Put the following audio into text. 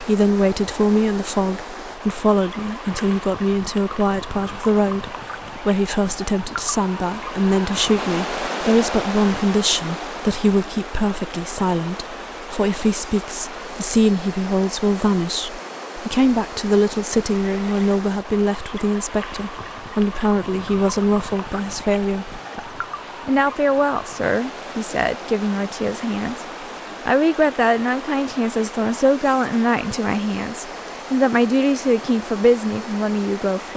He then waited for me in the fog, and followed me until he got me into a quiet part of the road, where he first attempted to sandbag and then to shoot me. There is but one condition, that he will keep perfectly silent, for if he speaks, the scene he beholds will vanish. He came back to the little sitting room where Milburgh had been left with the inspector, and apparently he was unruffled by his failure. "And now farewell, sir," he said, giving Archie his hand. "I regret that an unkind chance has thrown so gallant a knight into my hands, and that my duty to the king forbids me from letting you go free.